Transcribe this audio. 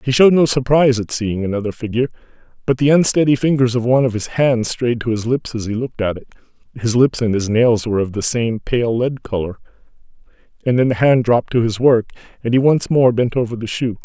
He showed no surprise at seeing another figure, but the unsteady fingers of one of his hands strayed to his lips as he looked at it. His lips and his nails were of the same pale lead color. And then the hand dropped to his work, and he once more bent over the shoe.